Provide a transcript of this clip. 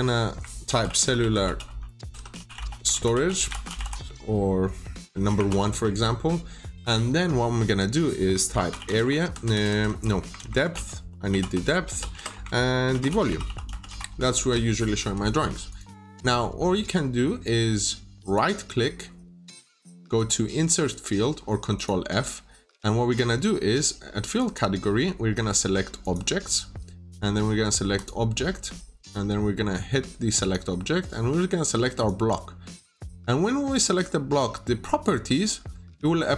gonna type cellular storage or number 1, for example, and then what I'm gonna do is type area, depth. I need the depth and the volume. That's where I usually show my drawings. Now, all you can do is right click, go to insert field or Control F, and what we're gonna do is at field category, we're gonna select objects, and then we're gonna select object, and then we're gonna hit the select object, and we're gonna select our block. And when we select the block, the properties, it will